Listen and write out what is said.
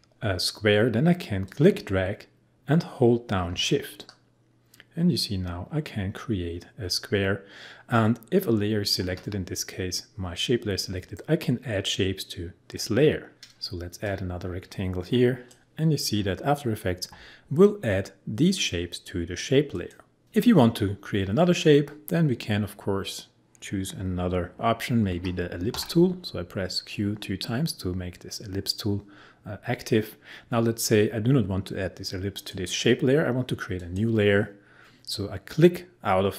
a square, then I can click drag and hold down Shift. And you see now I can create a square. And if a layer is selected, in this case my shape layer is selected, I can add shapes to this layer. So let's add another rectangle here. And you see that After Effects will add these shapes to the shape layer. If you want to create another shape, then we can of course choose another option, maybe the ellipse tool. So I press Q 2 times to make this ellipse tool active. Now let's say I do not want to add this ellipse to this shape layer. I want to create a new layer. So I click out of